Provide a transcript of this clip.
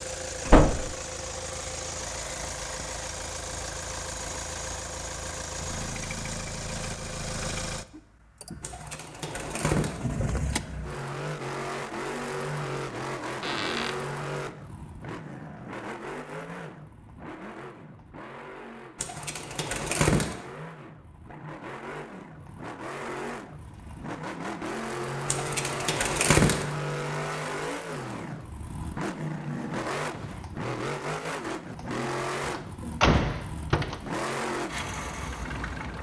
(no speech)